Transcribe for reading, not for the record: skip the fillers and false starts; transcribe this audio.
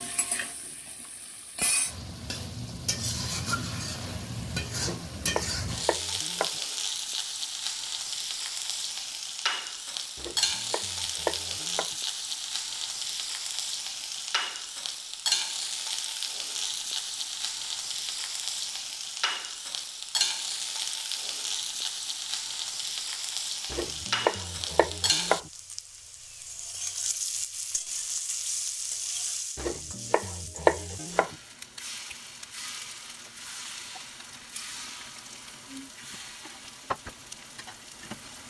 (no speech)